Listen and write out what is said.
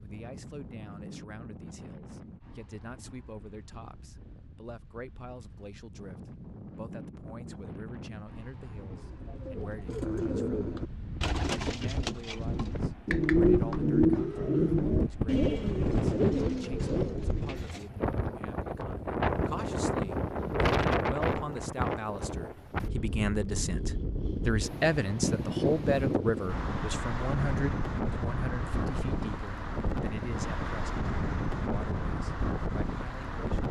The ice flowed down, it surrounded these hills, yet did not sweep over their tops, but left great piles of glacial drift, both at the points where the river channel entered the hills and where it emerges from them. Naturally arises. Where did all the dirt come from? These great hills, chase holes and puzzles with Cautiously, well upon the stout baluster, he began the descent. There is evidence that the whole bed of the river was from 100 to 150 feet deeper than it is at present. Waterways, by